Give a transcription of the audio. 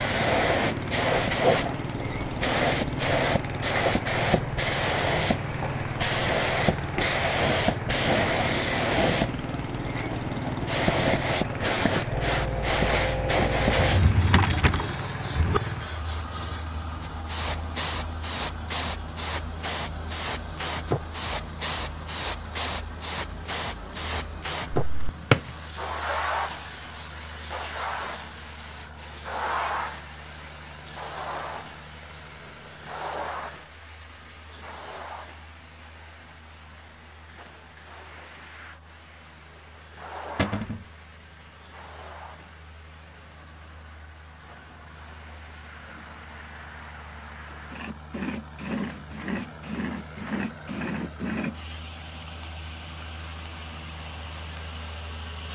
(no speech)